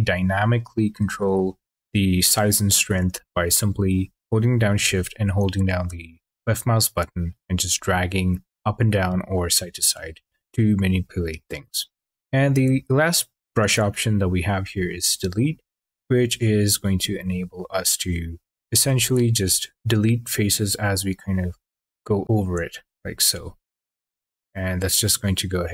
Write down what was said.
dynamically control the size and strength by simply holding down Shift and holding down the left mouse button and just dragging up and down or side to side to manipulate things. And the last brush option that we have here is delete, which is going to enable us to essentially just delete faces as we kind of go over it like so. And that's just going to go ahead